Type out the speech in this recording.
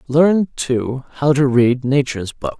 Learn, too, how to read nature's book.